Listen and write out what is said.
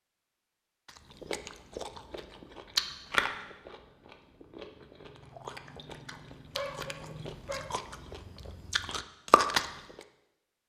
(no speech)